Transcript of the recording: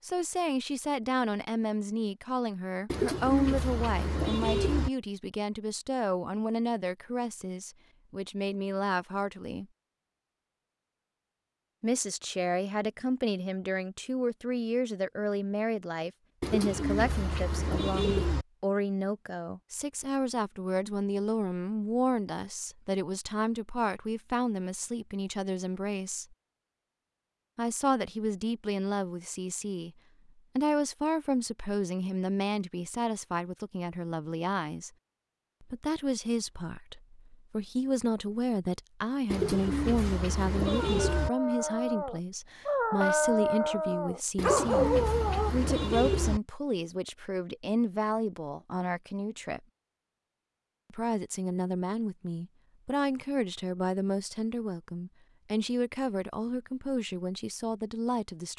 So saying, she sat down on MM's knee, calling her own little wife, and my two beauties began to bestow on one another caresses, which made me laugh heartily. Mrs. Cherry had accompanied him during 2 or 3 years of their early married life in his collecting trips along the Orinoco. 6 hours afterwards, when the alarm warned us that it was time to part, we found them asleep in each other's embrace. I saw that he was deeply in love with CC, and I was far from supposing him the man to be satisfied with looking at her lovely eyes. But that was his part, for he was not aware that I had been informed of his having witnessed from his hiding place my silly interview with CC. We took ropes and pulleys, which proved invaluable on our canoe trip. Surprised at seeing another man with me, but I encouraged her by the most tender welcome, and she recovered all her composure when she saw the delight of the